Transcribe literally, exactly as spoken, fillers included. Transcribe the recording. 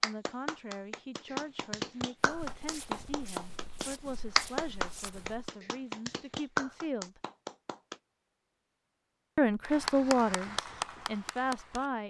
On the contrary, he charged her to make no attempt to see him, for it was his pleasure, for the best of reasons, to keep concealed. In crystal waters, and fast by,